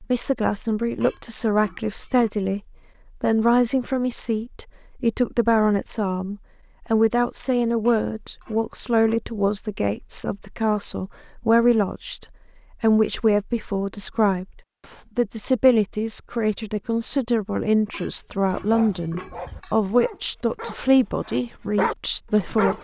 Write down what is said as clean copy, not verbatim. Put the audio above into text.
Mr. Glastonbury looked at Sir Ratcliffe steadily, then rising from his seat, he took the baronet's arm, and without saying a word walked slowly towards the gates of the castle where he lodged, and which we have before described. The disabilities created a considerable interest throughout London, of which Dr. Fleabody reaped the full